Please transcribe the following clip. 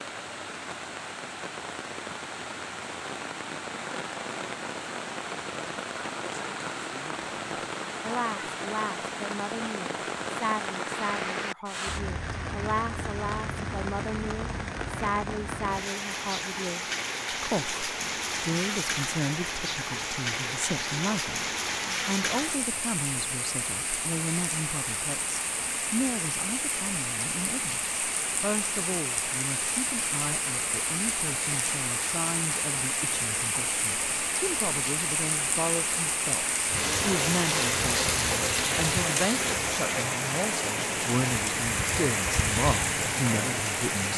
Alas, alas, if thy mother knew, sadly, sadly, her heart would you. Alas, alas, if thy mother knew, sadly, sadly, her heart would you. Cook still was concerned with difficulties of the certain lighting, and although the cameras were set up, they were not in proper place, nor was either cameraman in evidence. First of all, you must keep an eye out for any person showing signs of the itching condition. Improbable he began to borrow some thoughts. He was mentally focused until the bank was shut down and also when he was doing mysterious and wrong. He never had witnessed